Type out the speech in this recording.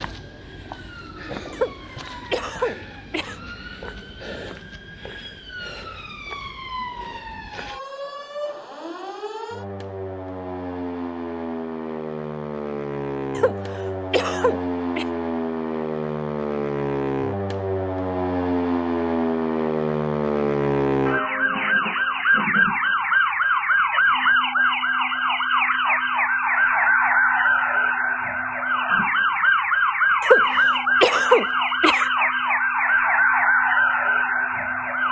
(no speech)